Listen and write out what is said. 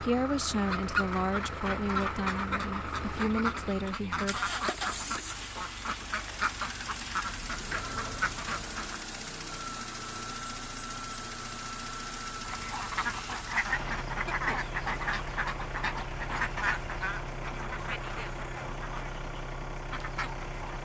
Pierre was shown into the large, brightly lit dining room. A few minutes later he heard